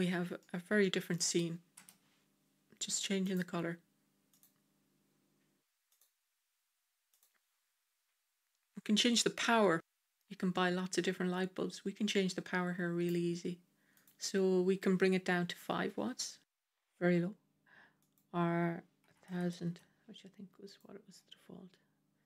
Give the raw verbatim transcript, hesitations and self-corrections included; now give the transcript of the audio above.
we have a very different scene, just changing the color. We can change the power. You can buy lots of different light bulbs. We can change the power here really easy. So we can bring it down to five watts, very low, or a thousand, which I think was what it was default.